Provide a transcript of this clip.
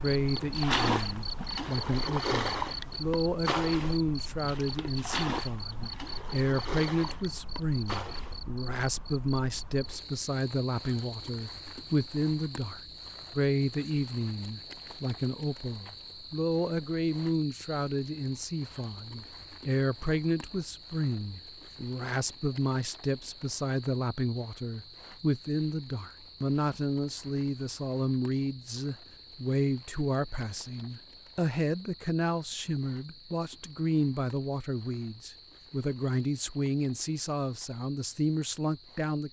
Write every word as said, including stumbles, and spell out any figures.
Gray the evening, like an opal, lo, a gray moon shrouded in sea fog, air pregnant with spring, rasp of my steps beside the lapping water, within the dark. Gray the evening, like an opal, lo, a gray moon shrouded in sea fog, air pregnant with spring, rasp of my steps beside the lapping water, within the dark. Monotonously the solemn reeds waved to our passing. Ahead the canal shimmered, blotched green by the water weeds. With a grinding swing and seesaw of sound the steamer slunk down the